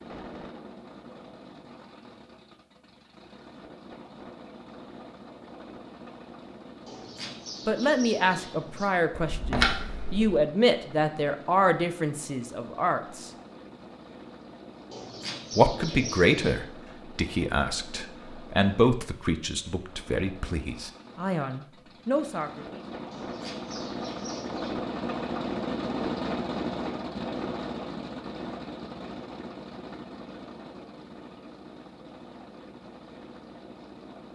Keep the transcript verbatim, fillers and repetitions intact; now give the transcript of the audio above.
But let me ask a prior question. You admit that there are differences of arts. What could be greater? Dicky asked, and both the creatures looked very pleased. Ion, no Socrates.